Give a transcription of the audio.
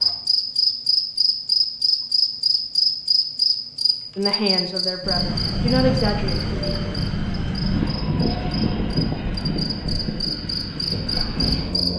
in the hands of their brother. Do not exaggerate, please.